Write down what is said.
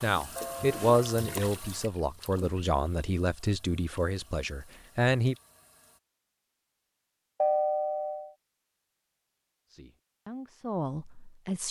Now, it was an ill piece of luck for Little John that he left his duty for his pleasure, and he... Young soul, as